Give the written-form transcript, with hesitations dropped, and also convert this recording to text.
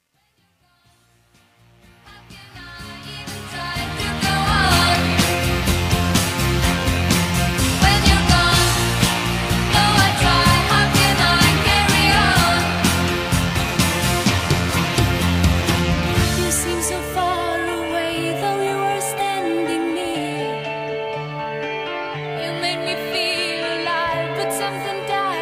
(no speech)